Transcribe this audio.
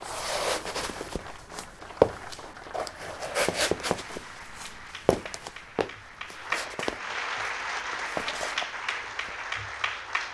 (no speech)